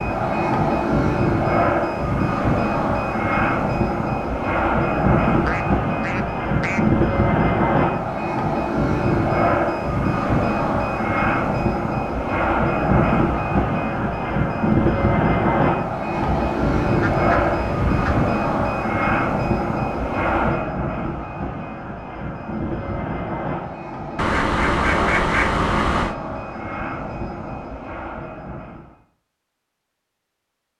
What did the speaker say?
(no speech)